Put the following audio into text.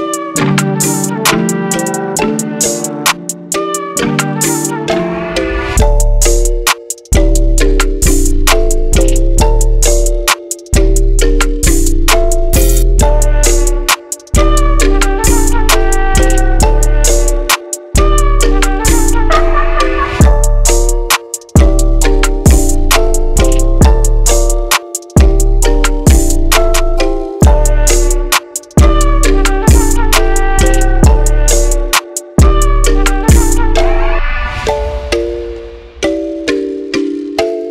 (no speech)